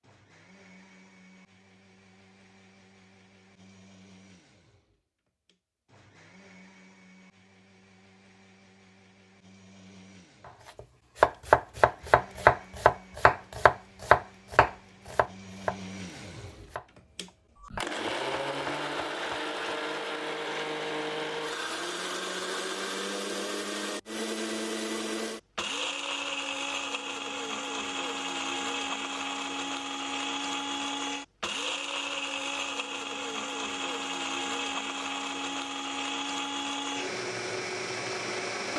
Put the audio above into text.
(no speech)